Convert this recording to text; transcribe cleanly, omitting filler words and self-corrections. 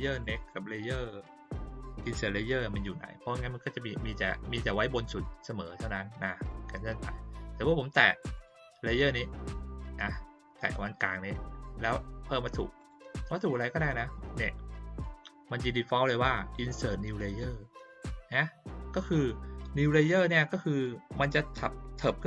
เยอร์ next กับเลเยอร์ insert layer มันอยู่ไหนเพราะงั้นมันก็จะมีแต่ไว้บนสุดเสมอเท่านั้นนะการเลื่อนไปแต่ว่าผมแตะเลเยอร์นี้นะแตะวันกลางนี้แล้วเพิ่มวัตถุอะไรก็ได้นะเนี่ยมันจะ default เลยว่า insert new layer นะก็คือ new layer เนี่ยก็คือมันจะเถิบ